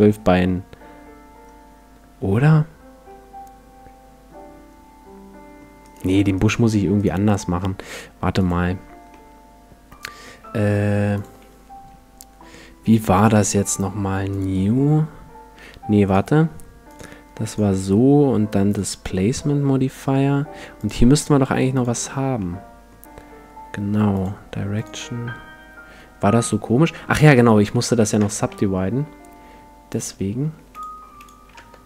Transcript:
12 Beinen. Oder? Nee, den Busch muss ich irgendwie anders machen. Warte mal. Wie war das jetzt nochmal? New? Nee, warte. Das war so und dann Displacement Modifier. Und hier müssten wir doch eigentlich noch was haben. Genau. Direction. War das so komisch? Ach ja, genau. Ich musste das ja noch subdividen. Deswegen.